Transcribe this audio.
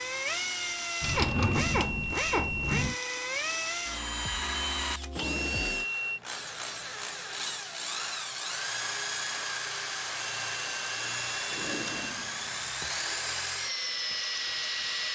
(no speech)